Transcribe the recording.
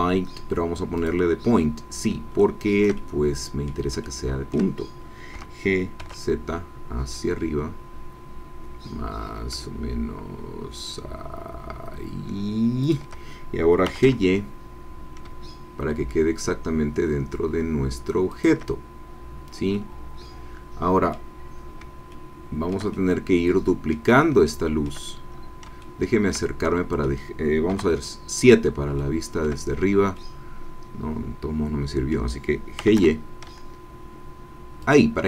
pero vamos a ponerle de point. Sí, porque pues me interesa que sea de punto. GZ hacia arriba, más o menos ahí. Y ahora GY, para que quede exactamente dentro de nuestro objeto. ¿Sí? Ahora vamos a tener que ir duplicando esta luz. Déjeme acercarme para... vamos a ver 7 para la vista desde arriba. No, todo no me sirvió, así que GY. Ahí, para